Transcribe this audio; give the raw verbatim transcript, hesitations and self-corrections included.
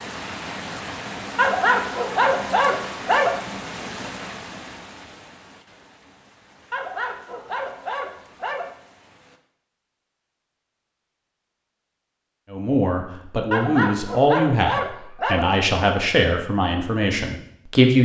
No more, but will lose all you have, and I shall have a share for my information. Give you